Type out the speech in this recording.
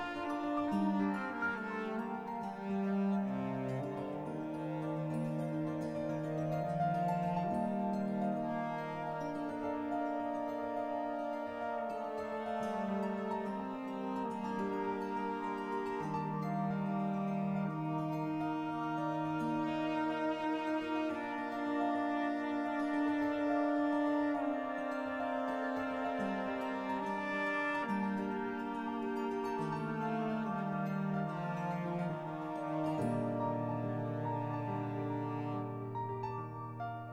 (no speech)